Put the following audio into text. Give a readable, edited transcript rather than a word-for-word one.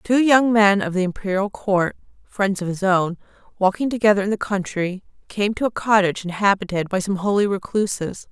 2 young men of the imperial court, friends of his own, walking together in the country, came to a cottage inhabited by some holy recluses.